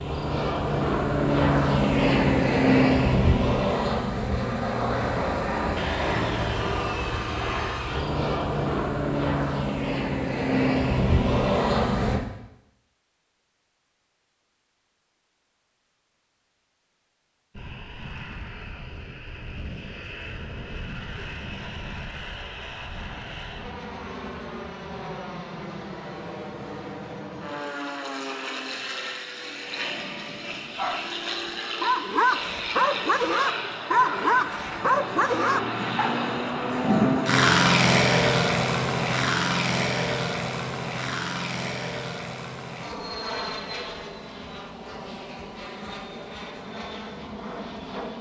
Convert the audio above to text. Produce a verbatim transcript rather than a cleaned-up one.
(no speech)